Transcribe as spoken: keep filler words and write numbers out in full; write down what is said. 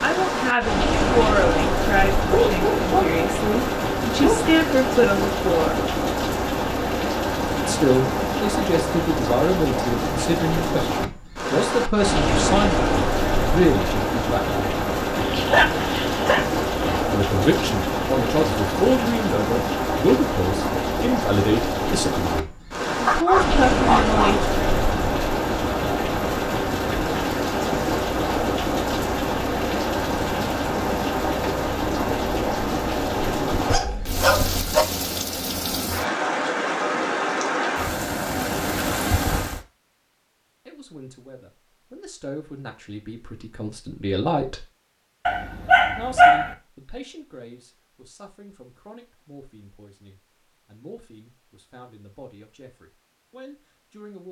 I won't have any quarreling, cried Pushing furiously, and she stamped her foot on the floor. Still, she suggested the desirability of considering the question. Was the person who signed the book really the black man? The conviction on the charges of forgery and murder will, of course, invalidate the second one. Paul puffed annoyed. It was winter weather, when the stove would naturally be pretty constantly alight. Lastly, the patient Graves was suffering from chronic morphine poisoning, and morphine was found in the body of Jeffrey. When, during a